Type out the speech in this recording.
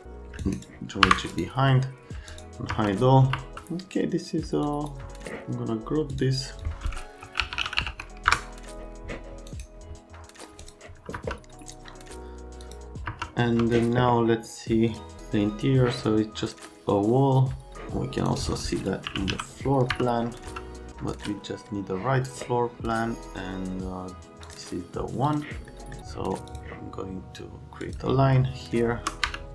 geometry behind and hide all. Okay, this is I'm gonna group this. And then now let's see the interior. So it's just a wall. We can also see that in the floor plan, but we just need the right floor plan, and this is the one. So I'm going to create a line here